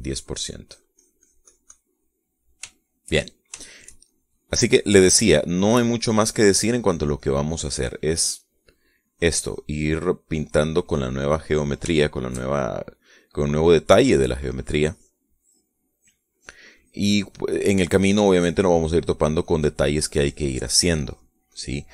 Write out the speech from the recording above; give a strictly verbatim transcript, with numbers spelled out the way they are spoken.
diez por ciento. Bien. Así que le decía, no hay mucho más que decir en cuanto a lo que vamos a hacer. Es esto, ir pintando con la nueva geometría, con la nueva, con un nuevo detalle de la geometría. Y en el camino obviamente nos vamos a ir topando con detalles que hay que ir haciendo, ¿sí?